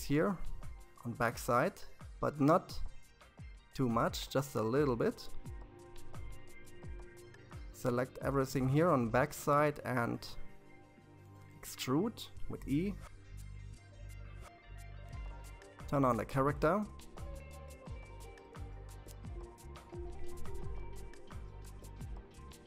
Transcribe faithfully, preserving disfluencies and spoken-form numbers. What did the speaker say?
here on back side, but not too much, just a little bit. Select everything here on back side and extrude with E. Turn on the character.